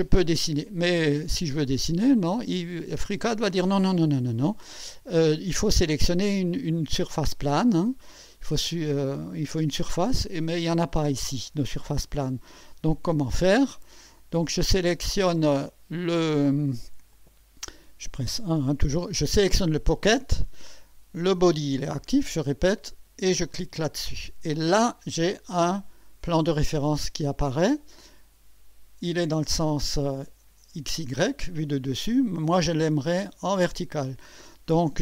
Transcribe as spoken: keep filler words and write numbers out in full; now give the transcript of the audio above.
je peux dessiner. Mais si je veux dessiner, non, FreeCAD va dire non, non, non, non, non, non. Euh, il faut sélectionner une, une surface plane. Hein. Il, faut, euh, il faut une surface, mais il n'y en a pas ici, de surface plane. Donc comment faire? Donc je sélectionne le... Je presse un, hein, toujours. Je sélectionne le Pocket. Le body il est actif, je répète, et je clique là-dessus. Et là, j'ai un plan de référence qui apparaît. Il est dans le sens euh, X Y, vu de dessus. Moi, je l'aimerais en vertical. Donc,